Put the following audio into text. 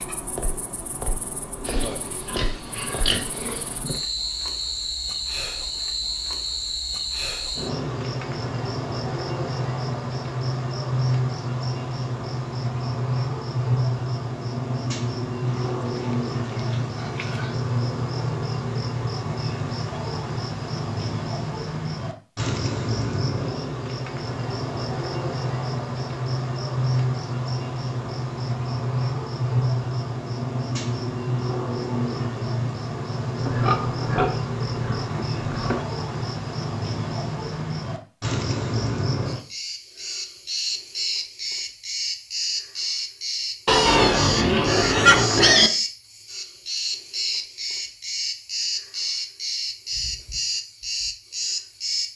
(no speech)